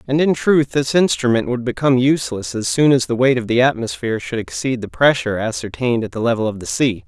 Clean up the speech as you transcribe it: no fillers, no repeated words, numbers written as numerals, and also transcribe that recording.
And in truth, this instrument would become useless as soon as the weight of the atmosphere should exceed the pressure ascertained at the level of the sea.